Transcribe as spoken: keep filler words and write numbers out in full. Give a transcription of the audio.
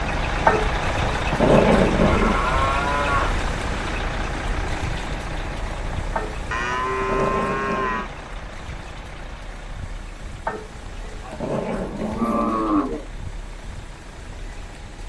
(no speech)